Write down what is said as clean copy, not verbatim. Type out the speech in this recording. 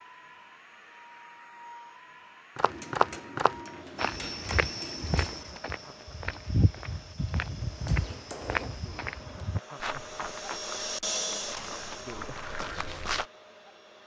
(no speech)